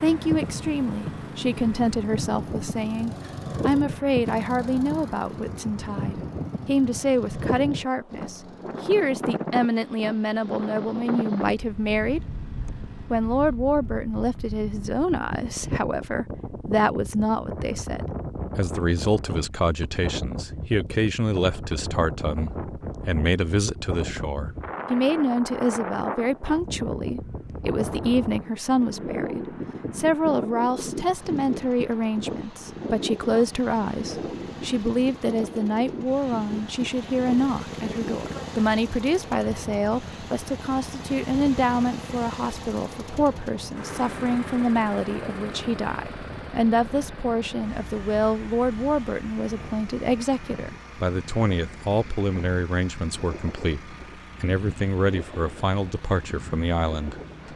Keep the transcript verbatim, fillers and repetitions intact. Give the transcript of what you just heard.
Thank you extremely, she contented herself with saying. I'm afraid I hardly know about Whitsuntide. Came to say with cutting sharpness, here is the eminently amenable nobleman you might have married. When Lord Warburton lifted his own eyes, however, that was not what they said. As the result of his cogitations, he occasionally left his tartan and made a visit to the shore. He made known to Isabel very punctually. It was the evening her son was buried. Several of Ralph's testamentary arrangements, but she closed her eyes. She believed that as the night wore on, she should hear a knock at her door. The money produced by the sale was to constitute an endowment for a hospital for poor persons suffering from the malady of which he died. And of this portion of the will, Lord Warburton was appointed executor. By the twentieth, all preliminary arrangements were complete, and everything ready for a final departure from the island.